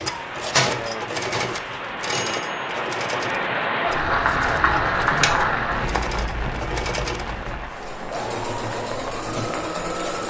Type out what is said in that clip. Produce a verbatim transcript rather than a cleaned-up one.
(no speech)